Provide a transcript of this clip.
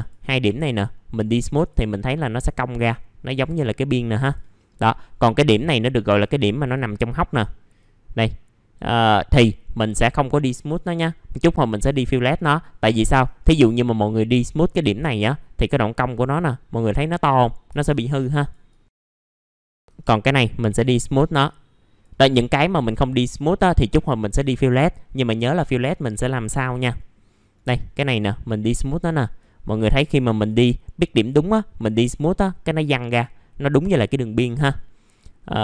hai điểm này nè, mình đi smooth thì mình thấy là nó sẽ cong ra, nó giống như là cái biên nè ha. Đó, còn cái điểm này nó được gọi là cái điểm mà nó nằm trong hốc nè. Đây, thì mình sẽ không có đi smooth nó nha. Chút hồi mình sẽ đi fillet nó. Tại vì sao? Thí dụ như mà mọi người đi smooth cái điểm này á, thì cái đoạn cong của nó nè, mọi người thấy nó to không? Nó sẽ bị hư ha. Còn cái này mình sẽ đi smooth nó. Đó, những cái mà mình không đi smooth á, thì chút hồi mình sẽ đi fillet. Nhưng mà nhớ là fillet mình sẽ làm sao nha. Đây, cái này nè, mình đi smooth nó nè. Mọi người thấy khi mà mình đi biết điểm đúng á, mình đi smooth á, cái nó văng ra, nó đúng như là cái đường biên ha.